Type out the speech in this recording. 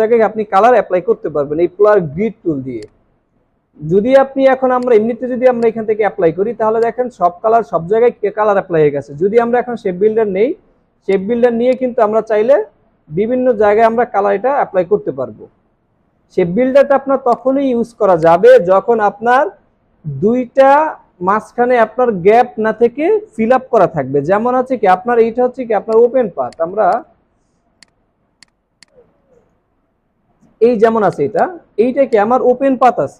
আপনি colour apply করতে পারবেন এই পোলার গ্রিড টুল দিয়ে। যদি আপনি এখন আমরা এমনিতে যদি আমরা এখান থেকে অ্যাপ্লাই করি তাহলে দেখেন সব কালার সব জায়গায় কালার অ্যাপ্লাই হয়ে গেছে। যদি আমরা এখন শেপ বিল্ডার নেই, শেপ বিল্ডার নিয়ে কিন্তু আমরা চাইলে বিভিন্ন জায়গায় আমরা কালার এটা অ্যাপ্লাই করতে পারবো। শেপ বিল্ডারটা আপনার তখনই ইউজ করা যাবে যখন আপনার দুইটা মাঝখানে আপনার গ্যাপ না থেকে ফিল আপ করা থাকবে। যেমন হচ্ছে কি আপনার এইটা হচ্ছে কি আপনার ওপেন পাথ, আমরা এই যেমন আছে এইটা কি আমার ওপেন পাথ আছে,